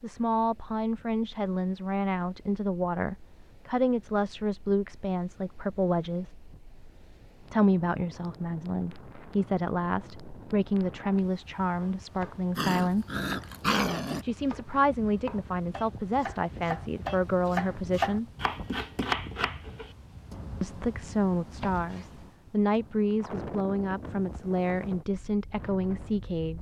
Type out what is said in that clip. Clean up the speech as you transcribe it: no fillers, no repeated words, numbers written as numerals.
The small, pine-fringed headlands ran out into the water, cutting its lustrous blue expanse like purple wedges. "Tell me about yourself, Magdalene," he said at last, breaking the tremulous, charmed, sparkling silence. She seemed surprisingly dignified and self-possessed, I fancied, for a girl in her position. It was thick sown with stars. The night breeze was blowing up from its lair in distant, echoing sea caves.